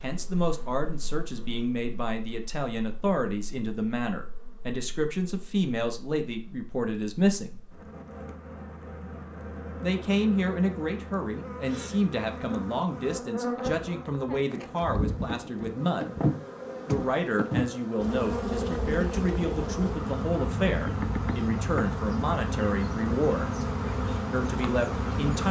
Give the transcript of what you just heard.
Hence the most ardent search is being made by the Italian authorities into the matter, and descriptions of females lately reported as missing. They came here in a great hurry and seemed to have come a long distance, judging from the way the car was plastered with mud. The writer, as you will note, is prepared to reveal the truth of the whole affair in return for a monetary reward. They're to be left entirely